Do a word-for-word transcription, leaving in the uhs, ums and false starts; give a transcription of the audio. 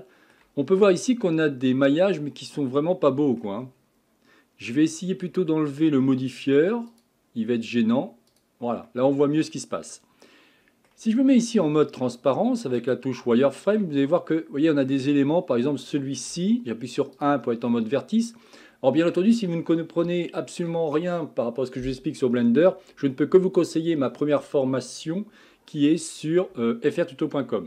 On peut voir ici qu'on a des maillages mais qui sont vraiment pas beaux, quoi, hein. Je vais essayer plutôt d'enlever le modifieur. Il va être gênant. Voilà, là on voit mieux ce qui se passe. Si je me mets ici en mode transparence avec la touche wireframe, vous allez voir que, vous voyez, on a des éléments, par exemple celui-ci, j'appuie sur un pour être en mode vertice. Alors bien entendu, si vous ne comprenez absolument rien par rapport à ce que je vous explique sur Blender, je ne peux que vous conseiller ma première formation qui est sur euh, f r tuto point com.